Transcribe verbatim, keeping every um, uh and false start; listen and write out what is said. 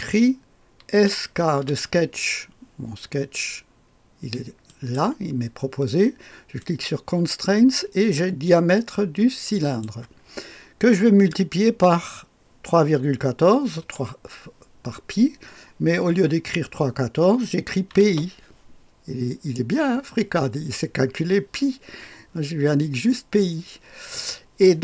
écrit S K de sketch. Mon sketch, il est là, il m'est proposé. Je clique sur Constraints et j'ai le diamètre du cylindre que je vais multiplier par trois virgule quatorze, par pi, mais au lieu d'écrire trois virgule quatorze, j'écris Pi. Il est, il est bien, hein, FreeCAD, il s'est calculé pi. Je lui indique juste Pi. Et